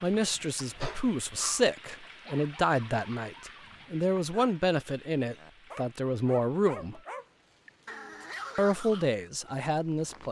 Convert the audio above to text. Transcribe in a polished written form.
My mistress's papoose was sick, and it died that night, and there was one benefit in it, that there was more room. Sorrowful days I had in this place.